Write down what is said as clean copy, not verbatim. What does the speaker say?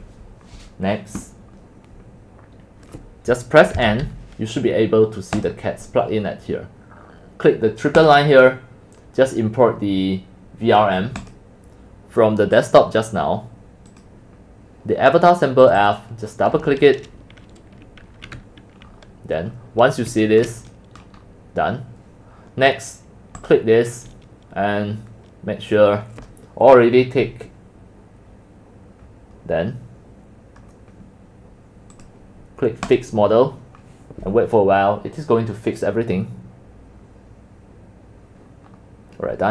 Next, just press N. You should be able to see the CATS plugin at here. Click the triple line here. Just import the VRM from the desktop just now. The avatar sample F, just double click it. Then once you see this, done. Next, click this and make sure already tick. Then click fix model and wait for a while. It is going to fix everything. Alright, done.